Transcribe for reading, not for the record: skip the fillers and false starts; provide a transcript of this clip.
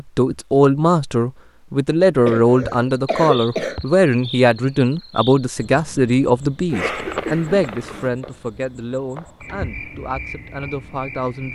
to its old master with a letter rolled under the collar, wherein he had written about the sagacity of the beast, and begged his friend to forget the loan and to accept another 5,000